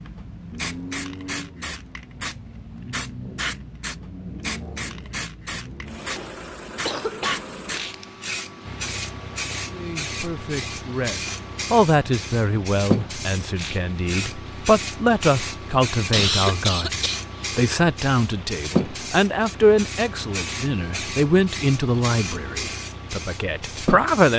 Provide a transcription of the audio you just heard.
Perfect rest. All that is very well, answered Candide, but let us cultivate our garden. They sat down to table, and after an excellent dinner, they went into the library. The Paquette. Providence.